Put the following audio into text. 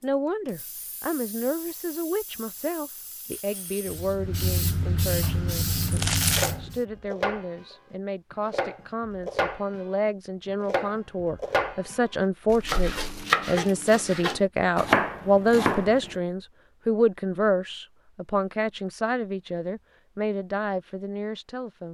No wonder. I'm as nervous as a witch myself. The egg beater whirred again, encouragingly, and stood at their windows and made caustic comments upon the legs and general contour of such unfortunates as necessity took out, while those pedestrians who would converse, upon catching sight of each other, made a dive for the nearest telephone.